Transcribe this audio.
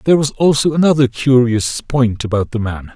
There was also another curious point about the man.